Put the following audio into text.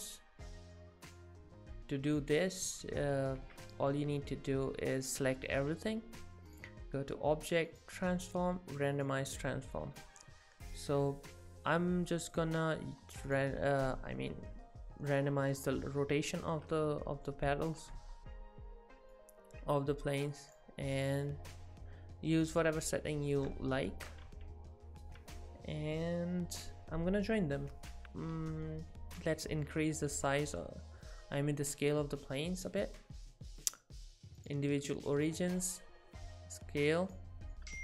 To do this, all you need to do is select everything, go to object, transform, randomize transform. So I'm just gonna randomize the rotation of the pedals of the planes, and use whatever setting you like, and I'm gonna join them. Let's increase the size the scale of the planes a bit. Individual origins, scale,